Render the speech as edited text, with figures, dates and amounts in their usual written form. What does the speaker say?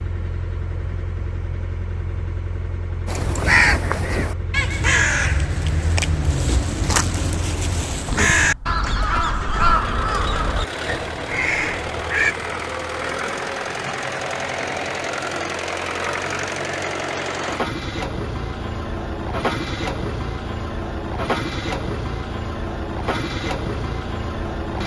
(no speech)